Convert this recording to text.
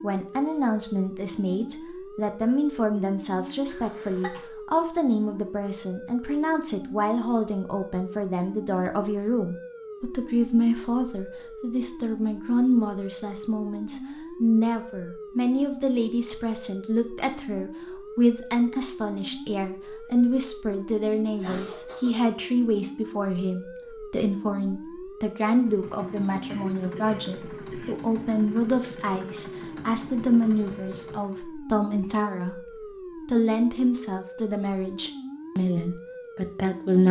When an announcement is made, let them inform themselves respectfully of the name of the person and pronounce it while holding open for them the door of your room. But to grieve my father, to disturb my grandmother's last moments, never. Many of the ladies present looked at her with an astonished air and whispered to their neighbors. He had 3 ways before him: to inform the Grand Duke of the matrimonial project, to open Rudolph's eyes as to the maneuvers of Tom and Tara, to lend himself to the marriage. Milan, but that will not